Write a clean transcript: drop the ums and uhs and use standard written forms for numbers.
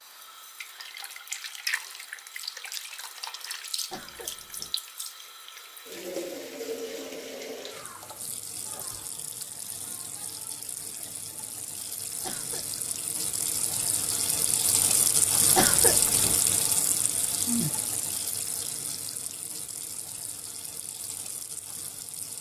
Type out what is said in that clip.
(no speech)